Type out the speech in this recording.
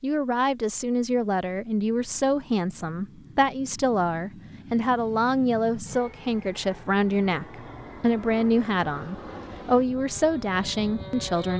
You arrived as soon as your letter, and you were so handsome, that you still are, and had a long yellow silk handkerchief round your neck, and a brand new hat on. Oh, you were so dashing, and children